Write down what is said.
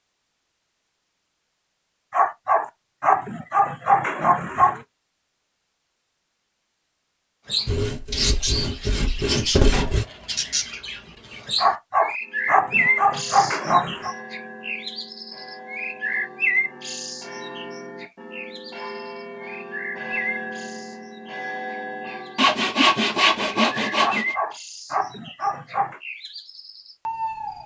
(no speech)